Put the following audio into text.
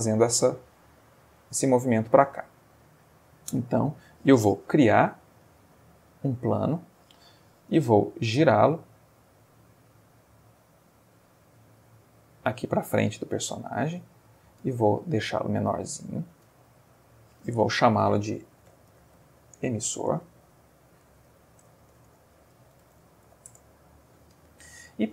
fazendo esse movimento para cá. Então, eu vou criar um plano e vou girá-lo aqui para frente do personagem e vou deixá-lo menorzinho e vou chamá-lo de emissor.